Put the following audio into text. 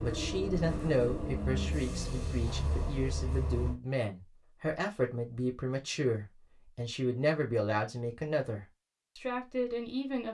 But she did not know if her shrieks would reach the ears of the doomed men. Her effort might be premature, and she would never be allowed to make another. Distracted and even